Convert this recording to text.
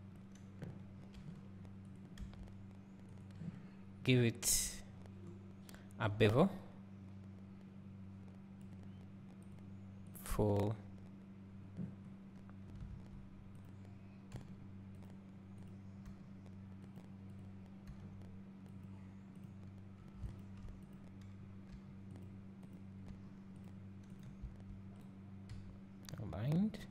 give it a bevel for aligned.